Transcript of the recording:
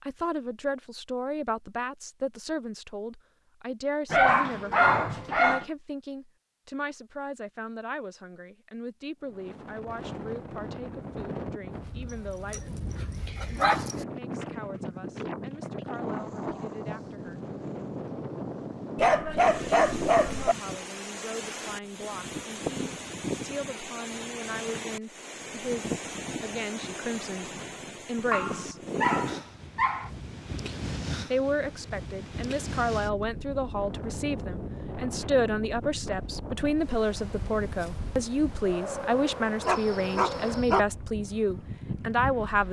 I thought of a dreadful story about the bats that the servants told. I dare say you never heard. And I kept thinking. To my surprise, I found that I was hungry, and with deep relief, I watched Ruth partake of food and drink, even though lightly. It makes cowards of us, and Mr. Carlyle repeated it after her. When we rode the flying block, and he stealed upon me when I was in his, again she crimsoned, embrace. They were expected, and Miss Carlyle went through the hall to receive them, and stood on the upper steps between the pillars of the portico. As you please, I wish matters to be arranged as may best please you, and I will have